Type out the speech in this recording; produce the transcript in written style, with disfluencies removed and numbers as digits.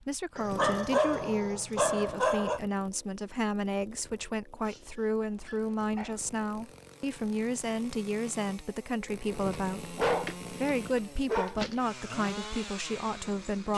Mr. Carlton, did your ears receive a faint announcement of ham and eggs which went quite through and through mine just now? From year's end to year's end with the country people about. Very good people, but not the kind of people she ought to have been brought